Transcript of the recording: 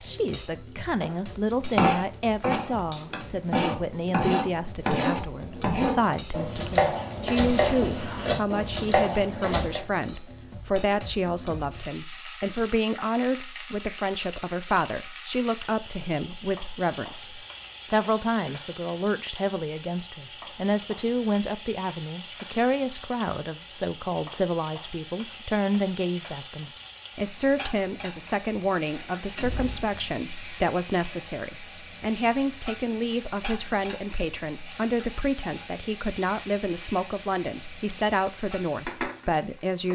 "She's the cunningest little thing I ever saw," said Mrs. Whitney enthusiastically afterward, aside to Mr. Carey. She knew, too, how much he had been her mother's friend. For that she also loved him, and for being honored with the friendship of her father, she looked up to him with reverence. Several times the girl lurched heavily against her, and as the two went up the avenue, the curious crowd of so-called civilized people turned and gazed at them. It served him as a second warning of the circumspection that was necessary, and having taken leave of his friend and patron, under the pretense that he could not live in the smoke of London, he set out for the north. But, as you